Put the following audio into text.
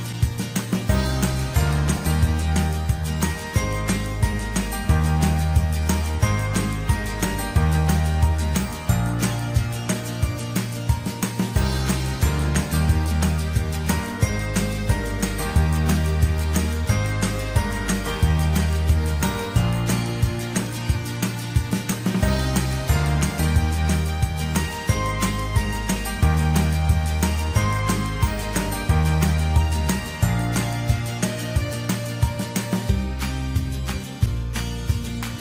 (no speech)